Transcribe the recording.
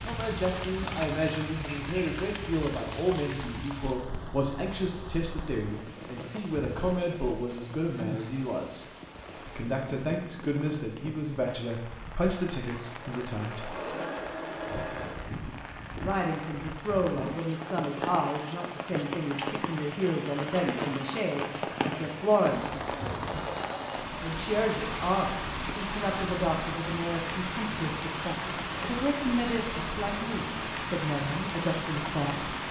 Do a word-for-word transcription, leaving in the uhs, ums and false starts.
Thomas Jefferson, I imagine he made a great deal about all men being equal, was anxious to test the theory and see whether Comrade Bill was as good a man as he was. The conductor thanked goodness that he was a bachelor, punched the tickets, and returned. Riding from patrol when the sun is high is not the same thing as kicking your heels on a bench in the shade, like your Florence pictures. When charges are, interrupted the doctor with an air of contemptuous disgust. But I reckon that is like me, said Mary, adjusting the cloth.